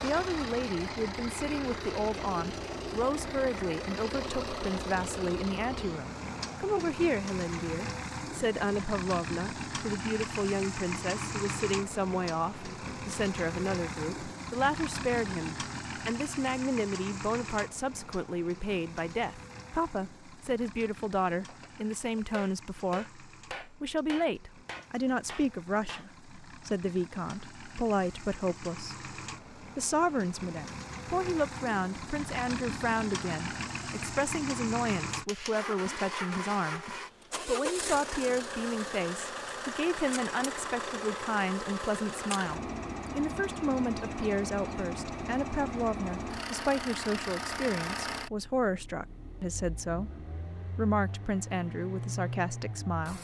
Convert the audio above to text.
The elderly lady, who had been sitting with the old aunt, rose hurriedly and overtook Prince Vasily in the anteroom. "Come over here, Helene dear," said Anna Pavlovna to the beautiful young princess who was sitting some way off, the center of another group. The latter spared him, and this magnanimity Bonaparte subsequently repaid by death. "Papa," said his beautiful daughter, in the same tone as before, "we shall be late." "I do not speak of Russia," said the Vicomte, polite but hopeless. "The sovereigns, madame." Before he looked round, Prince Andrew frowned again, expressing his annoyance with whoever was touching his arm. But when he saw Pierre's beaming face, he gave him an unexpectedly kind and pleasant smile. In the first moment of Pierre's outburst, Anna Pavlovna, despite her social experience, was horror-struck. "Has said so," remarked Prince Andrew with a sarcastic smile.